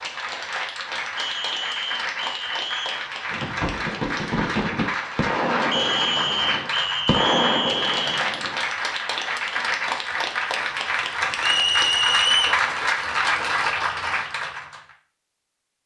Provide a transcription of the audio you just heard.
(no speech)